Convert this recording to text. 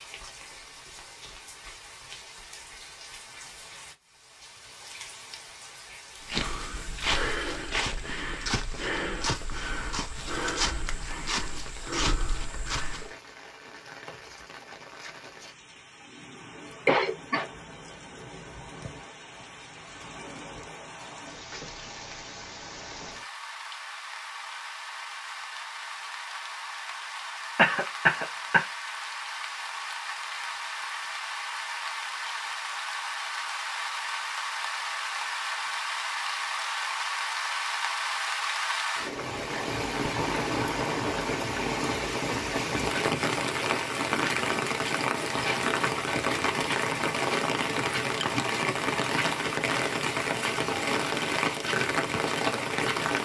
(no speech)